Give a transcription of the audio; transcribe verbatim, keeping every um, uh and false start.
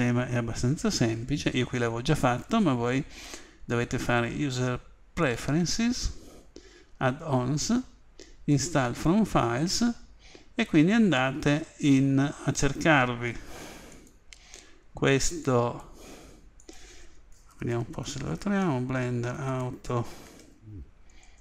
è, è abbastanza semplice. Io qui l'avevo già fatto, ma voi dovete fare user preferences, add-ons, install from files, e quindi andate in, a cercarvi questo, vediamo un po' se lo troviamo, Blender Auto